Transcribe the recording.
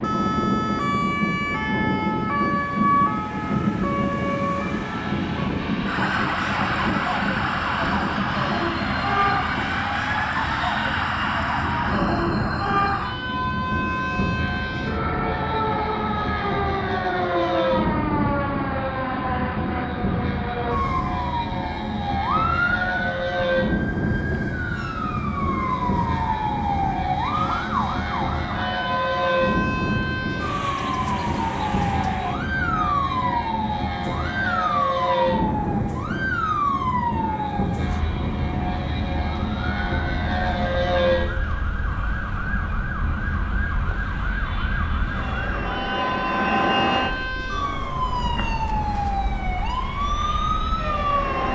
(no speech)